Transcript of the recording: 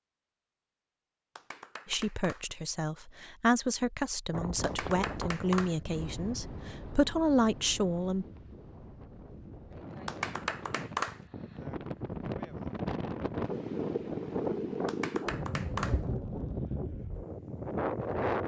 She perched herself, as was her custom on such wet and gloomy occasions, put on a light shawl and